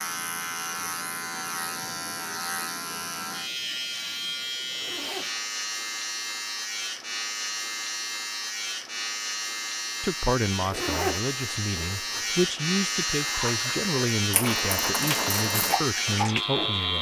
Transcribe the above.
Took part in Moscow in a religious meeting, which used to take place generally in the week after Easter near the church in the Oatmeal Road.